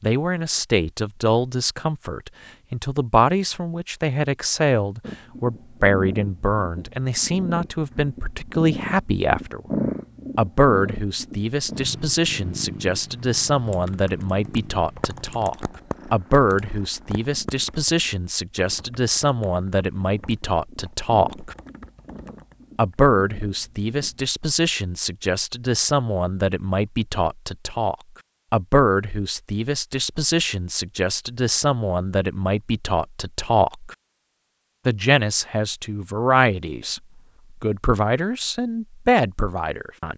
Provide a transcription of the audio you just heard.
They were in a state of dull discomfort until the bodies from which they had exhaled were buried and burned, and they seemed not to have been particularly happy afterward. A bird whose thievish disposition suggested to someone that it might be taught to talk. A bird whose thievish disposition suggested to someone that it might be taught to talk. A bird whose thievish disposition suggested to someone that it might be taught to talk. A bird whose thievish disposition suggested to someone that it might be taught to talk. The genus has two varieties, good providers and bad providers.